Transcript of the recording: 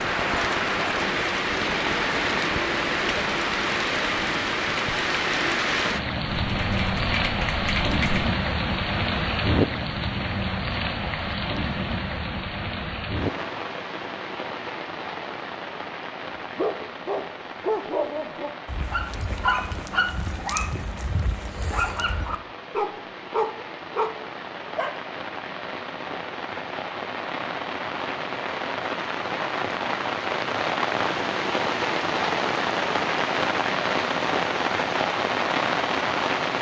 (no speech)